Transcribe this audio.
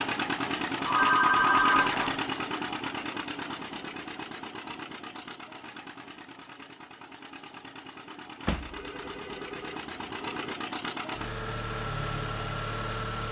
(no speech)